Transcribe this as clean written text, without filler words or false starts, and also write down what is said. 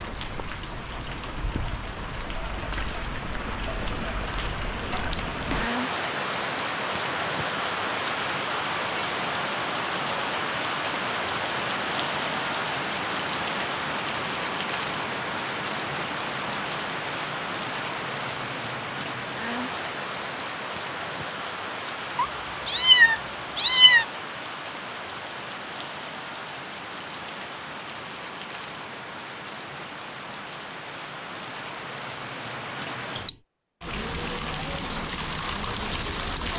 (no speech)